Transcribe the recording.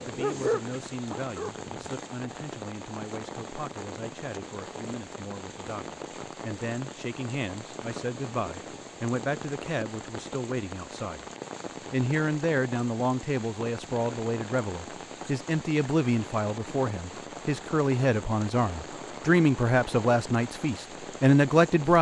The bead was of no seeming value, but it slipped unintentionally into my waistcoat pocket as I chatted for a few minutes more with the doctor. And then, shaking hands, I said goodbye and went back to the cab, which was still waiting outside. And here and there down the long tables lay a sprawled, belated reveler, his empty oblivion file before him, his curly head upon his arm, dreaming perhaps of last night's feast, and a neglected bride